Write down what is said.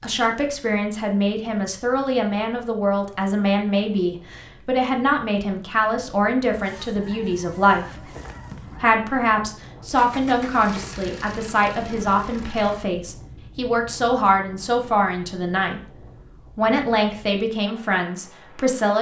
A sharp experience had made him as thoroughly a man of the world as a man may be, but it had not made him callous or indifferent to the beauties of life; had, perhaps, softened unconsciously at the sight of his often pale face, he worked so hard and so far into the night. When at length they became friends, Priscilla